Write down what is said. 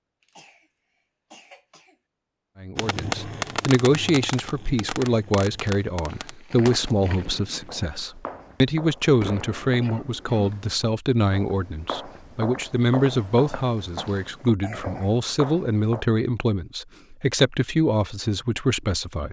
Ordinance. The negotiations for peace were likewise carried on, though with small hopes of success. A committee was chosen to frame what was called the Self-Denying Ordinance, by which the members of both houses were excluded from all civil and military employments, except a few offices which were specified.